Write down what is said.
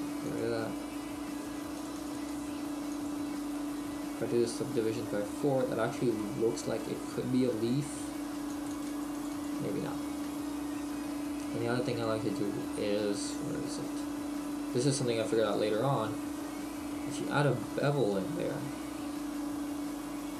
Look at that. If I do the subdivision by 4, that actually looks like it could be a leaf. Maybe not. And the other thing I like to do is, where is it? This is something I figured out later on. If you add a bevel in there,